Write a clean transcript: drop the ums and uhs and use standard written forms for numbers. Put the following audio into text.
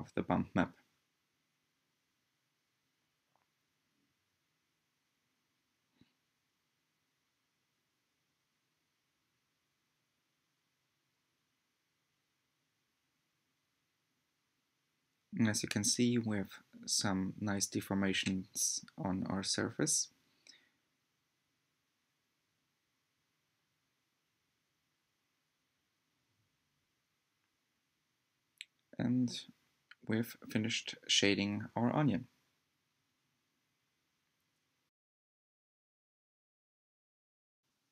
of the bump map. And as you can see, we have some nice deformations on our surface. And we've finished shading our onion.